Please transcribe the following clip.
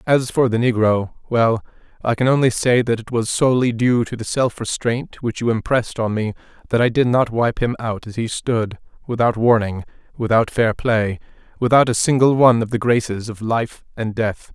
As for the Negro, well, I can only say that it was solely due to the self-restraint which you impressed on me that I did not wipe him out as he stood, without warning, without fair play, without a single one of the graces of life and death.